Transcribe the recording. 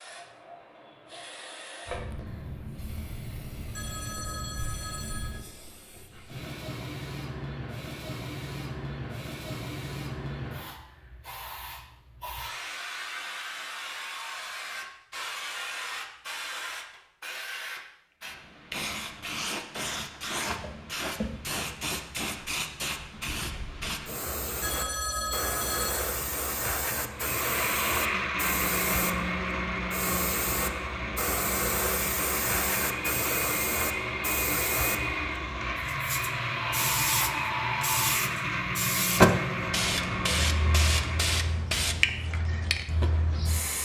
(no speech)